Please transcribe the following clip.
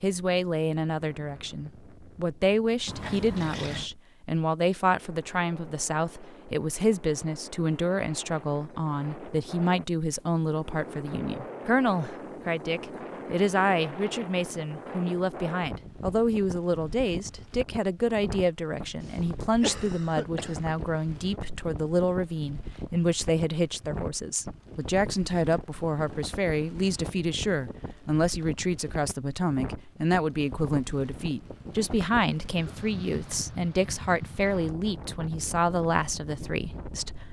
His way lay in another direction. What they wished, he did not wish, and while they fought for the triumph of the South, it was his business to endure and struggle on that he might do his own little part for the Union. "Colonel," cried Dick, "it is I, Richard Mason, whom you left behind." Although he was a little dazed, Dick had a good idea of direction, and he plunged through the mud which was now growing deep toward the little ravine in which they had hitched their horses. "With Jackson tied up before Harper's Ferry, Lee's defeat is sure, unless he retreats across the Potomac, and that would be equivalent to a defeat." Just behind came 3 youths, and Dick's heart fairly leaped when he saw the last of the 3.